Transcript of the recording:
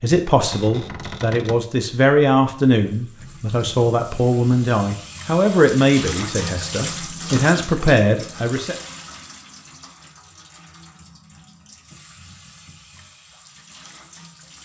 Is it possible that it was this very afternoon that I saw that poor woman die? However it may be, said Hester, it has prepared a reception.